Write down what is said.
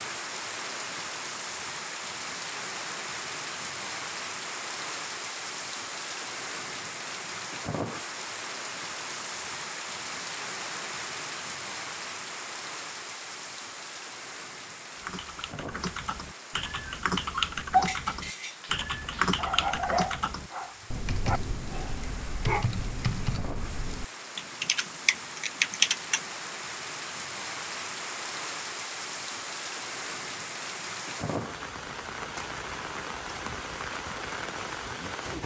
(no speech)